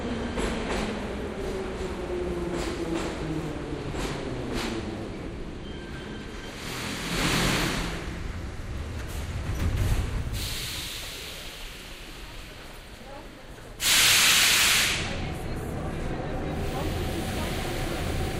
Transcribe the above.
(no speech)